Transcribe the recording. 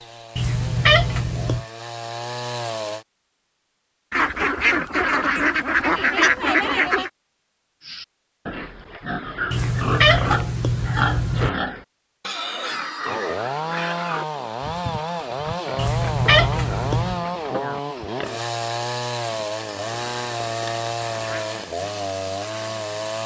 (no speech)